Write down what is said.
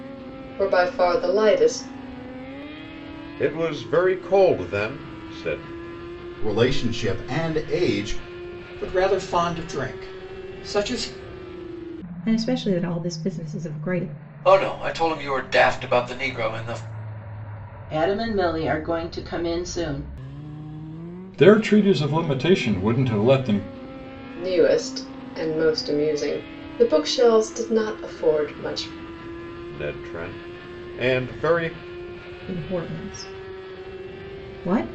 were by far the lightest. It was very cold then, said relationship and age, but rather fond of drink, such as... And especially that all this business is of Grady. Oh no, I told him you were daft about the Negro and the... Adam and Millie are going to come in soon. Their treatise of limitation wouldn't have let them... Newest and most amusing. The bookshelves did not afford much... Ned Trent. And very... importance. What?